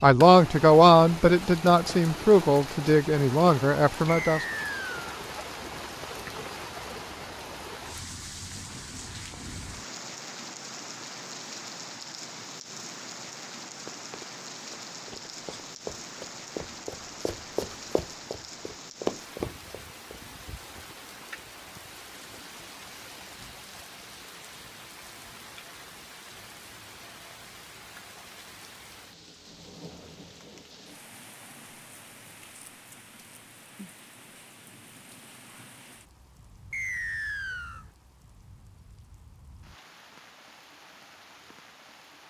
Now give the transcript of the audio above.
I longed to go on, but it did not seem frugal to dig any longer after my dusk.